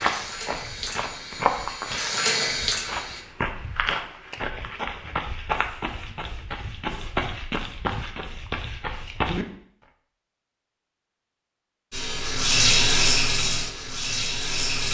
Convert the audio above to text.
(no speech)